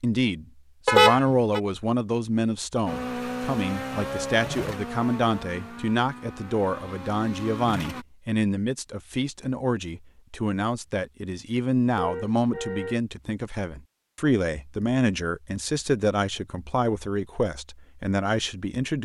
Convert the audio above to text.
Indeed, Savonarola was one of those men of stone, coming, like the statue of the Commandante, to knock at the door of a Don Giovanni, and in the midst of feast and orgy, to announce that it is even now the moment to begin to think of heaven. Freile, the manager, insisted that I should comply with the request, and that I should be introduced